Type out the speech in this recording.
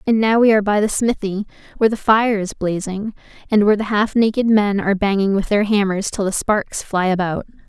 And now we are by the smithy, where the fire is blazing, and where the half-naked men are banging with their hammers till the sparks fly about.